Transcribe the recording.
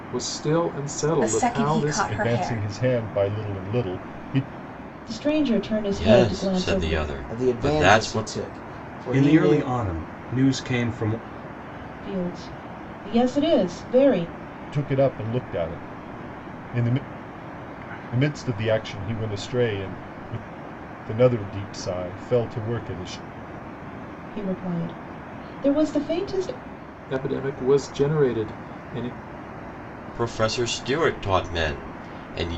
was still unsettled at how this advancing his hand by little and little. The stranger turned his head to glance said the other. But that's what took. In the early autumn, news came from fields. Yes, it is. Very. Took it up and looked at it. In the midst of the action, he went astray and, with another deep sigh, fell to work at his. He replied, "There was the faintest epidemic was generated, and Professor Stewart taught men, and